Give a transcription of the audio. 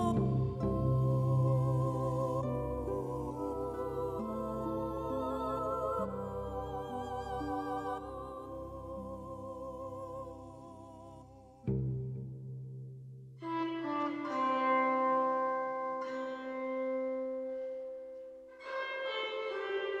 (no speech)